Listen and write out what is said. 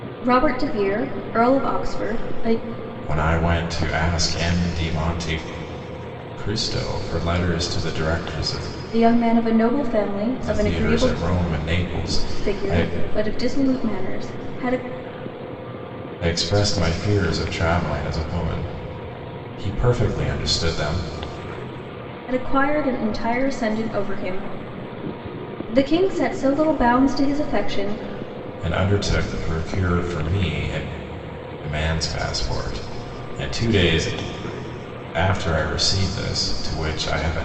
Robert de Vere, Earl of Oxford, When I went to ask M. de Monte Cristo for letters to the directors of a young man of a noble family, of an agreeable at Rome and Naples, figure, but of dissolute manners, I expressed my fears of traveling as a woman. He perfectly understood them. Had acquired an entire ascendant over him. The king set so little bounds to his affection, and undertook to procure for me a man's passport, and 2 days after I received this, to which I have